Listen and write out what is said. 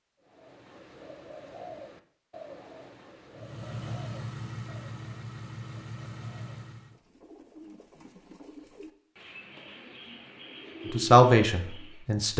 to salvation instead